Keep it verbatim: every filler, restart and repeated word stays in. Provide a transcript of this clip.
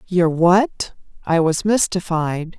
Your what? I was mystified.